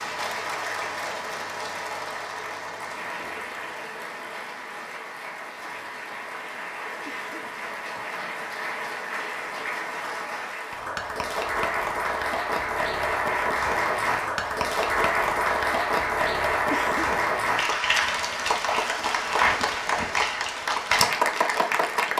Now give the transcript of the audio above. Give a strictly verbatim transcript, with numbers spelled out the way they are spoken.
(no speech)